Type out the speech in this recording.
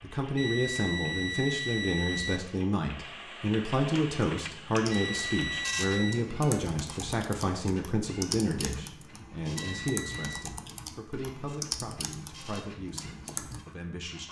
The company reassembled and finished their dinner as best they might. In reply to a toast, Hardy made a speech, wherein he apologized for sacrificing the principal dinner dish, and, as he expressed it, for putting public property to private uses of ambitious